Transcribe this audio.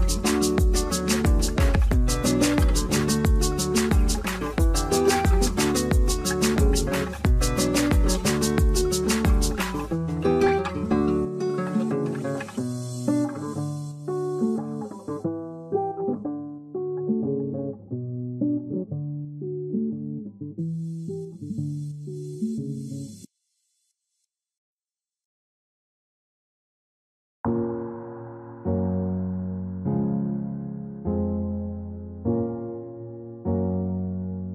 (no speech)